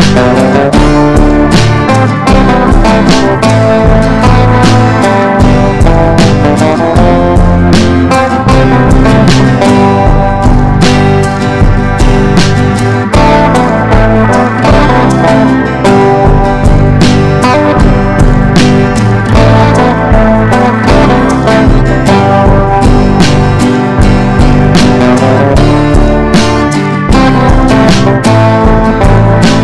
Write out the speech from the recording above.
(no speech)